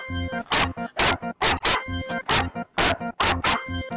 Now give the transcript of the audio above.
(no speech)